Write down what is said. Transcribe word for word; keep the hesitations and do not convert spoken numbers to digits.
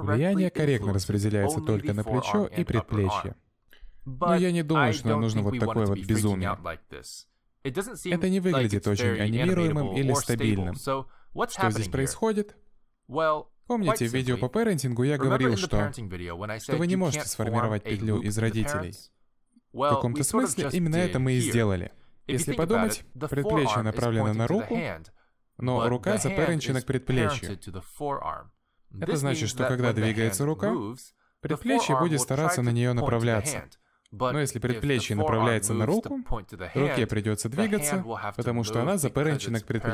Влияние корректно распределяется только на плечо и предплечье. Но я не думаю, что нам нужно вот такое вот безумие. Это не выглядит очень анимируемым или стабильным. Что здесь происходит? Помните, в видео по пэрентингу я говорил, что, что вы не можете сформировать петлю из родителей. В каком-то смысле именно это мы и сделали. Если подумать, предплечье направлено на руку, но рука запэренчена к предплечью. Это значит, что когда двигается рука, предплечье будет стараться на нее направляться. Но если предплечье направляется на руку, руке придется двигаться, потому что она запэренчена к предплечью.